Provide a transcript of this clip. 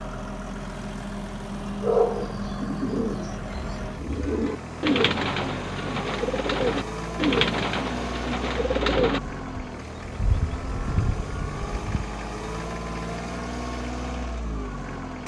(no speech)